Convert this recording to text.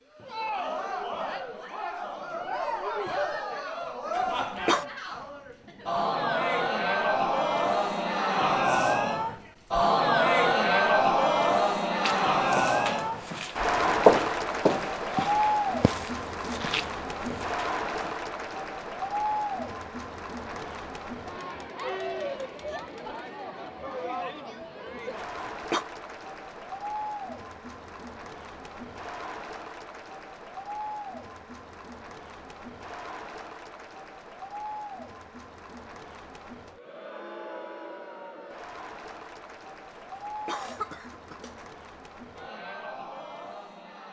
(no speech)